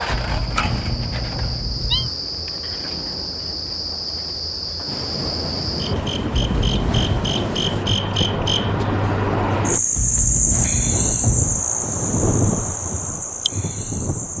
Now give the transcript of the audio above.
(no speech)